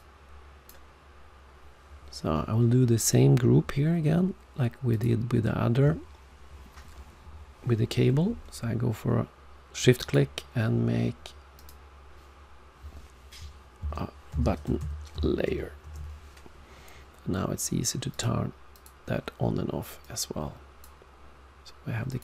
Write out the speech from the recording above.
So I will do the same group here again, like we did with the cable. So I go for a shift click and make a button layer. Now it's easy to turn that on and off as well. So we have the